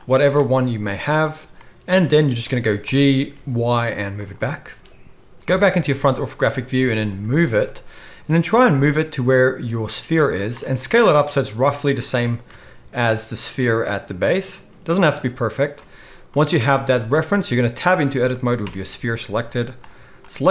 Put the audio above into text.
whatever one you may have. And then you're just going to go G, Y, and move it back. Go back into your front orthographic view and then move it. And then try and move it to where your sphere is and scale it up so it's roughly the same as the sphere at the base. Doesn't have to be perfect. Once you have that reference, you're going to tab into edit mode with your sphere selected.